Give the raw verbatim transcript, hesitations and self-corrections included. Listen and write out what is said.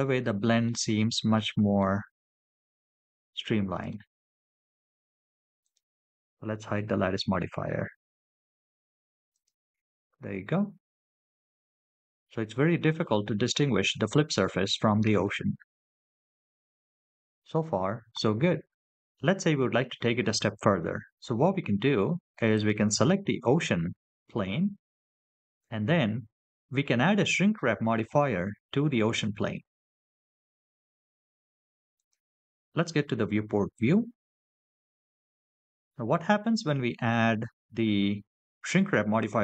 the way the blend seems much more streamlined. Let's hide the lattice modifier. There you go. So it's very difficult to distinguish the flip surface from the ocean. So far, so good. Let's say we would like to take it a step further. So what we can do is we can select the ocean plane, and then we can add a shrink wrap modifier to the ocean plane. Let's get to the viewport view. Now what happens when we add the shrink wrap modifier